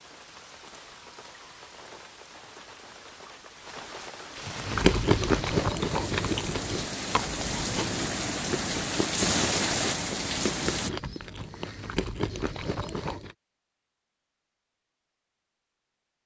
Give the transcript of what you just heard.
(no speech)